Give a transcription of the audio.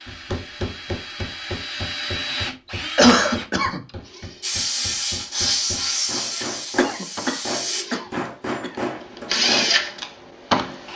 (no speech)